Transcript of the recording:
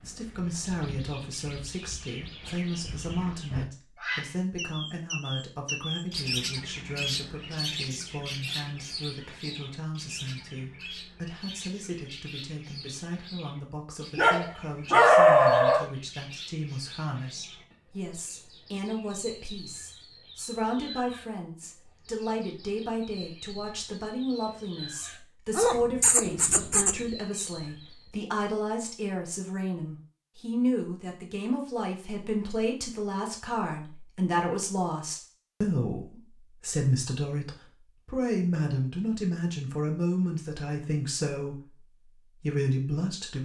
Stiff Commissariat officer of 60, famous as a martinet, had then become enamoured of the gravity with which she drove the proprieties foreign hands through the Cathedral Town Society, and had solicited to be taken beside her on the box of the full coach of someone to which that team was harnessed. Yes, Anna was at peace, surrounded by friends, delighted day by day to watch the budding loveliness, the sportive grace of Gertrude Eversley, the idolized heiress of Raynham. He knew that the game of life had been played to the last card, and that it was lost. "Oh," said Mr. Dorrit, "pray, madam, do not imagine for a moment that I think so." He really blushed to